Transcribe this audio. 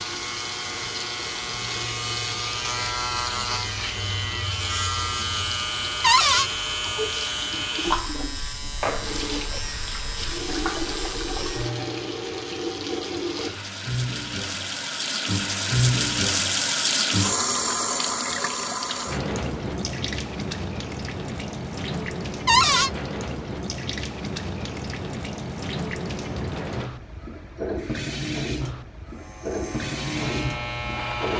(no speech)